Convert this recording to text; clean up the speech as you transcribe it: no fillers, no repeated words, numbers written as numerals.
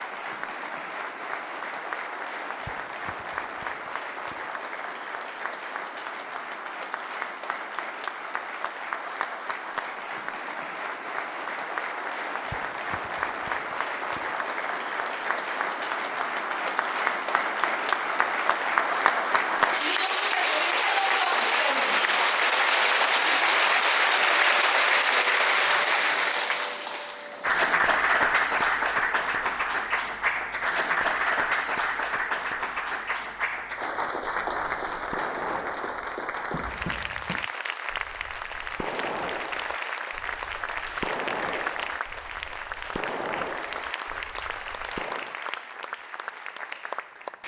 (no speech)